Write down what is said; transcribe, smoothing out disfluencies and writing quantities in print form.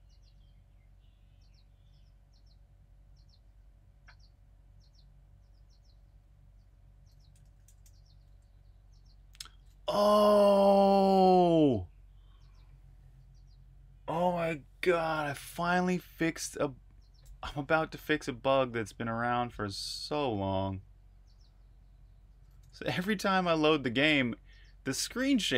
Oh! Oh my god, I finally fixed a... I'm about to fix a bug that's been around for so long. So every time I load the game, the screen shakes.